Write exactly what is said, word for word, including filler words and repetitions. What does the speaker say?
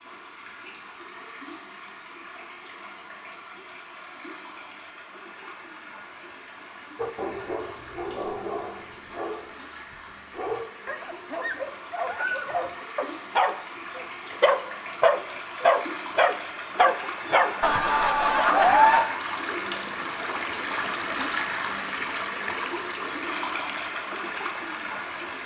(no speech)